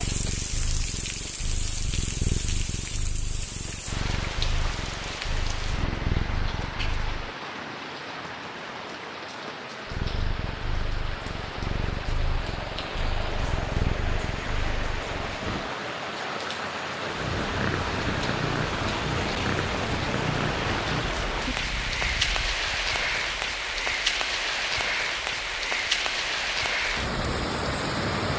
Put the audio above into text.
(no speech)